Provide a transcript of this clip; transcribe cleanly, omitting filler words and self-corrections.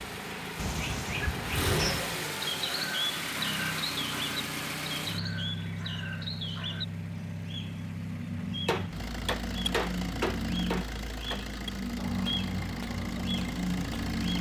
(no speech)